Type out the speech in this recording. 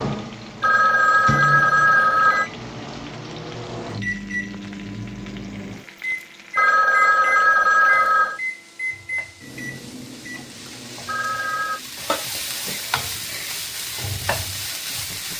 (no speech)